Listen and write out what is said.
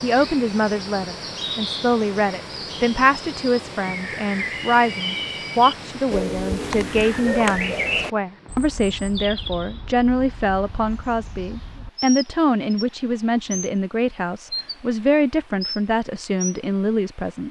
He opened his mother's letter and slowly read it, then passed it to his friend and, rising, walked to the window and stood gazing down into the square. Conversation, therefore, generally fell upon Crosbie, and the tone in which he was mentioned in the great house was very different from that assumed in Lily's presence.